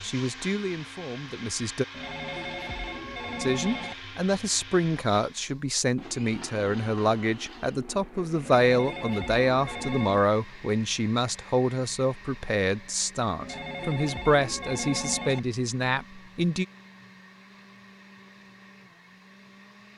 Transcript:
She was duly informed that Mrs. decision and that a spring cart should be sent to meet her and her luggage at the top of the vale on the day after the morrow, when she must hold herself prepared to start. From his breast, as he suspended his nap,